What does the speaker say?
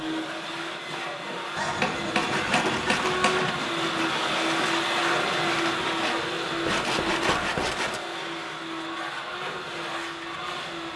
(no speech)